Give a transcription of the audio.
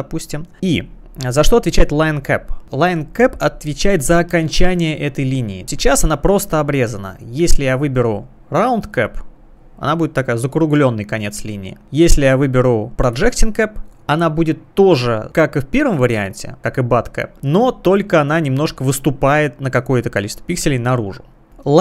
допустим. И за что отвечает line cap? Line cap отвечает за окончание этой линии. Сейчас она просто обрезана. Если я выберу round cap, она будет такая закругленный конец линии. Если я выберу projecting cap, она будет тоже, как и в первом варианте, как и butt cap, но только она немножко выступает на какое-то количество пикселей наружу.